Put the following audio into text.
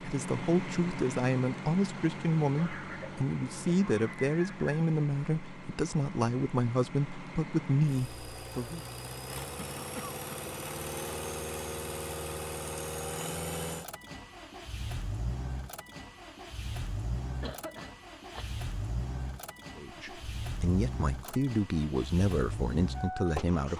It is the whole truth, as I am an honest Christian woman, and you will see that if there is blame in the matter, it does not lie with my husband, but with me. And yet my clear duty was never for an instant to let him out of